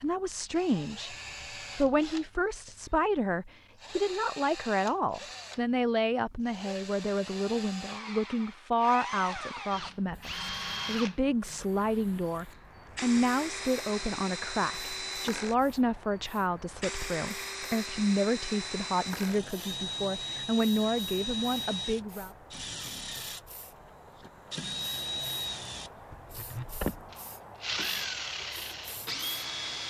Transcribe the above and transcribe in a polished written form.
and that was strange. For when he first spied her, he did not like her at all. Then they lay up in the hay where there was a little window looking far out across the meadow. There was a big sliding door, and now stood open on a crack, just large enough for a child to slip through. Eric had never tasted hot ginger cookies before, and when Nora gave him one, a big round...